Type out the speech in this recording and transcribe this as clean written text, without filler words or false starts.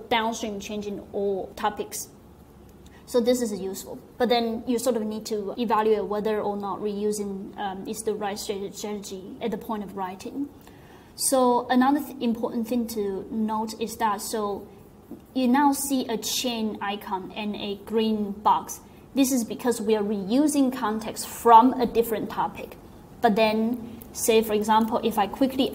downstream change in all topics. So this is useful. But then you sort of need to evaluate whether or not reusing is the right strategy at the point of writing. So another important thing to note is that, so you now see a chain icon and a green box. This is because we are reusing context from a different topic. But then, say for example, if I quickly